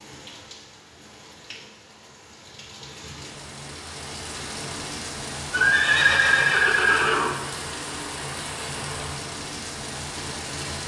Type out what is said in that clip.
(no speech)